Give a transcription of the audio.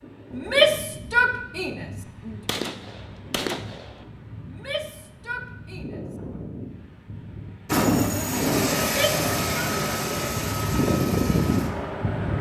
Mr. Penis. Mr. Penis.